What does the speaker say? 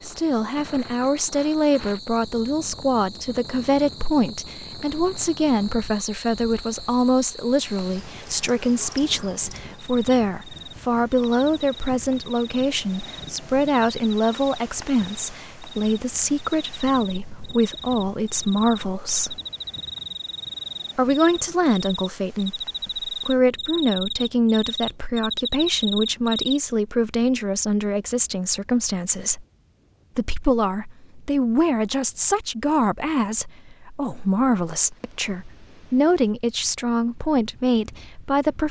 Still, half an hour's steady labor brought the little squad to the coveted point, and once again Professor Featherwit was almost literally stricken speechless, for there, far below their present location, spread out in level expanse, lay the secret valley with all its marvels. "Are we going to land, Uncle Phaeton?" queried Bruno, taking note of that preoccupation which might easily prove dangerous under existing circumstances. "The people are. They wear just such garb as... Oh, marvelous!" Picture, noting each strong point made by the